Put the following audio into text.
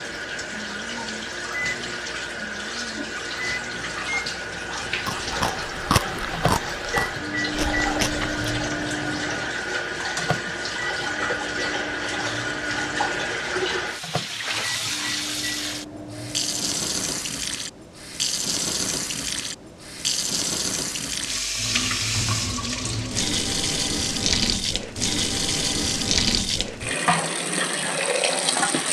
(no speech)